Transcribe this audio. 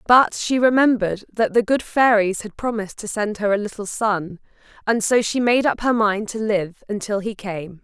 But she remembered that the good fairies had promised to send her a little son, and so she made up her mind to live until he came.